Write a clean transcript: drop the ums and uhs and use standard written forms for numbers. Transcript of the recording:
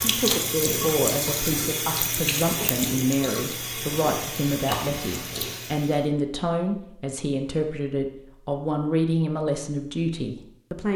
He took it therefore as a piece of utter presumption in Mary to write to him about Letty, and that in the tone, as he interpreted it, of one reading him a lesson of duty. The plain